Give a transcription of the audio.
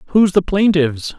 Who's the plaintiffs?